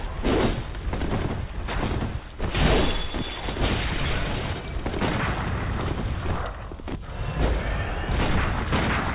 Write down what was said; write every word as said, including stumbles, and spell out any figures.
(no speech)